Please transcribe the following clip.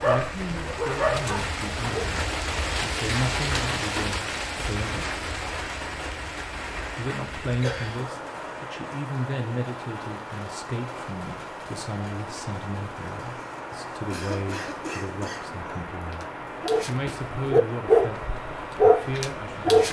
Was it not plain from this that she even then meditated an escape from me to some less sentimental life, to the waves, to the rocks and company? She may suppose what effect I fear I should